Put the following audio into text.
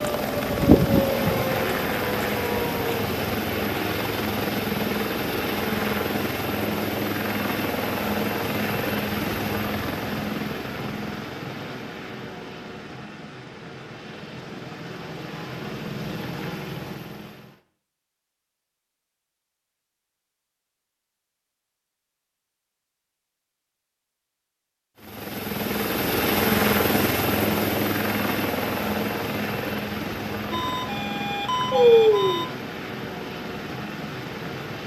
(no speech)